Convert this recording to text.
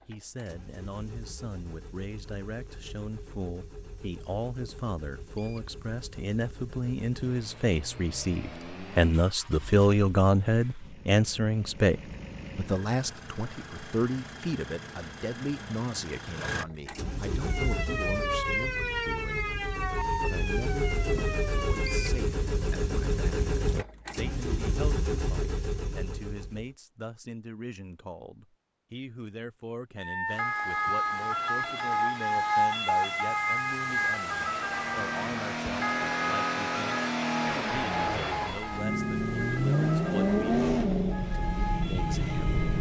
He said, and on his Son with rays direct shone full, He all his Father, full expressed, Ineffably into his face received; And thus the filial Godhead, answering, spake: "With the last 20 or 30 feet of it, a deadly nausea came upon me. I don't know if you will understand what the feeling, but I never felt quite safe at my back." Satan beheld his plight, and to his mates thus in derision called: "He who therefore can invent with what more forcible we may offend our yet unwounded enemies, or arm ourselves with like defense, he knows no less than who delivers what we hold." Thanks, Ham.